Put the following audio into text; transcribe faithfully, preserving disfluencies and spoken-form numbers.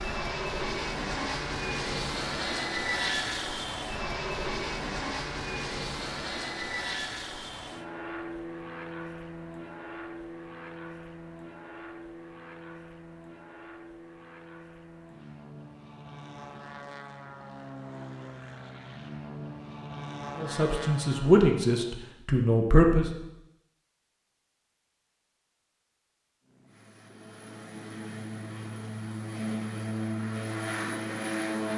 Substances would exist to no purpose.